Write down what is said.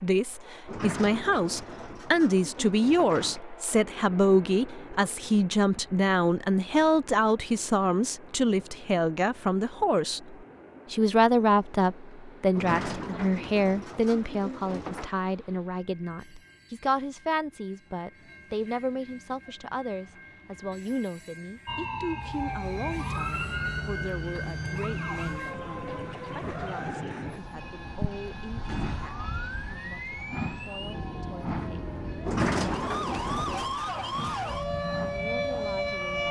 "This is my house, and this to be yours," said Havogi as he jumped down and held out his arms to lift Helga from the horse. She was rather wrapped up than dressed, and her hair, thin and pale colored, was tied in a ragged knot. "He's got his fancies, but they've never made him selfish to others, as well you know, Sydney." It took him a long time, for there were a great many around him, but at last he had them all in his hand, and watching toil.